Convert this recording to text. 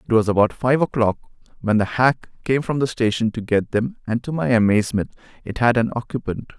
It was about 5 o'clock when the hack came from the station to get them, and to my amazement, it had an occupant